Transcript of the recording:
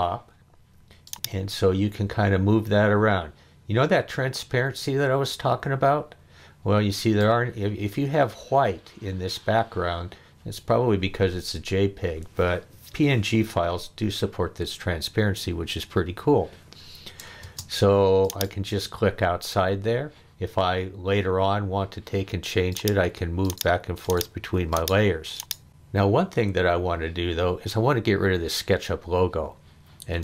up. And so you can kind of move that around. You know that transparency that I was talking about? Well, you see there aren't, if you have white in this background, it's probably because it's a JPEG, but PNG files do support this transparency, which is pretty cool. So I can just click outside there. If I later on want to take and change it, I can move back and forth between my layers. Now one thing that I want to do though is I want to get rid of this SketchUp logo. And